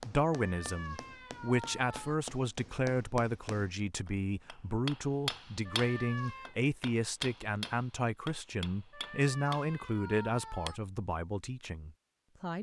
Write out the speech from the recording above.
Darwinism, which at first was declared by the clergy to be brutal, degrading, atheistic, and anti-Christian, is now included as part of the Bible teaching.